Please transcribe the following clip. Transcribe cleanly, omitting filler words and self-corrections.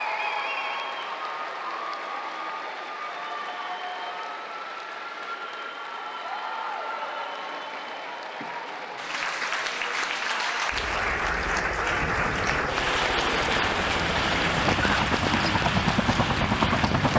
(no speech)